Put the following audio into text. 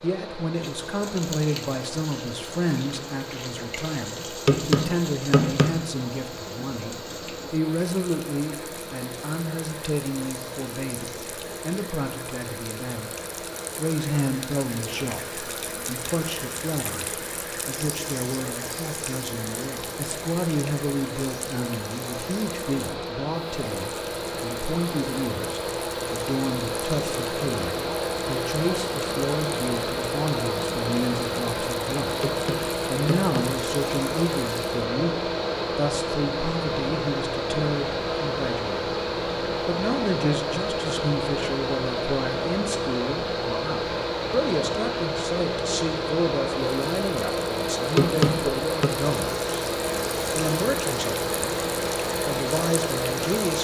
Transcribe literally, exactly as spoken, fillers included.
Yet, when it was contemplated by some of his friends after his retirement to tender him a handsome gift of money, he resolutely and unhesitatingly forbade it, and the project had to be abandoned. Ray's hand fell in the shelf, and clutched a flattery, of which there were a half dozen in the world. A squatty, heavily built animal with huge feet, broad tail, and pointed ears, adorned with tufts of hair, to chase the florid youth onwards by means of drops of blood, and now was searching eagerly for youth. Thus, through poverty, he was deterred and graduated. But knowledge is just as beneficial whether acquired in school or out. Really, a startling sight to see Philadelphia lining up its new headquarters of governors. And the merchants of it are devised an ingenious